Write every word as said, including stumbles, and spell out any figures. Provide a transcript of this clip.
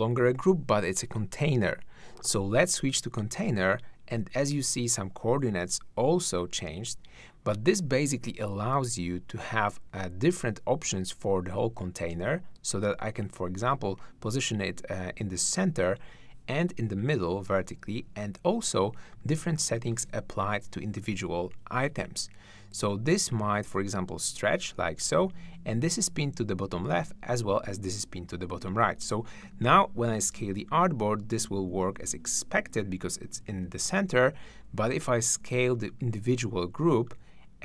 longer a group, but it's a container. So let's switch to container, and as you see, some coordinates also changed, but this basically allows you to have uh, different options for the whole container, so that I can, for example, position it uh, in the center and in the middle vertically, and also different settings applied to individual items. So this might, for example, stretch like so, and this is pinned to the bottom left as well as this is pinned to the bottom right. So now when I scale the artboard, this will work as expected because it's in the center, but if I scale the individual group,